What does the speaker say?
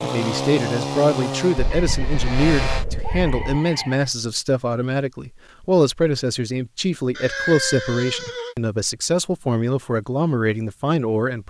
It may be stated as broadly true that Edison engineered to handle immense masses of stuff automatically, while his predecessors aimed chiefly at close separation, and of a successful formula for agglomerating the fine ore and